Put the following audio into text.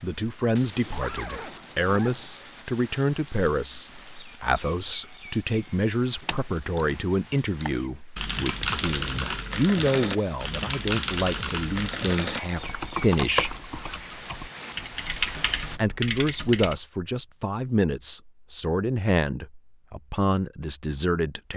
The two friends departed, Aramis to return to Paris, Athos to take measures preparatory to an interview with the Queen. You know well that I don't like to leave things half-finished. And converse with us for just 5 minutes, sword in hand, upon this deserted terrace.